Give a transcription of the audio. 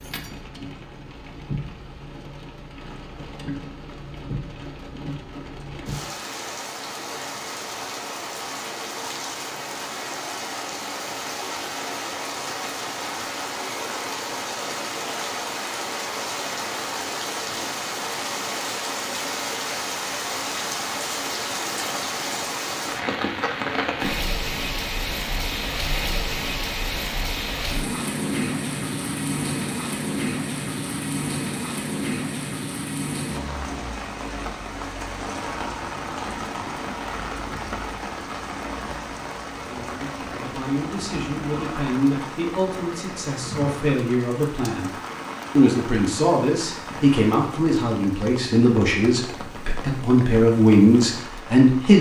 Decision will depend the ultimate success or failure of the plan. As the prince saw this, he came out from his hiding place in the bushes, picked up one pair of wings, and hid